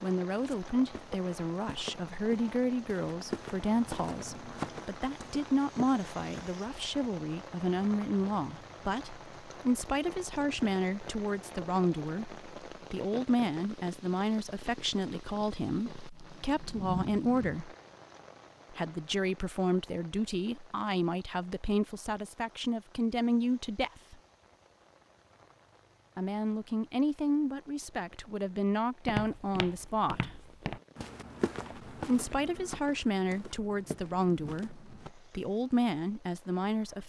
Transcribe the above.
When the road opened, there was a rush of hurdy-gurdy girls for dance halls, but that did not modify the rough chivalry of an unwritten law. But, in spite of his harsh manner towards the wrongdoer, the old man, as the miners affectionately called him, kept law and order. Had the jury performed their duty, I might have the painful satisfaction of condemning you to death. A man looking anything but respect would have been knocked down on the spot. In spite of his harsh manner towards the wrongdoer, the old man, as the miners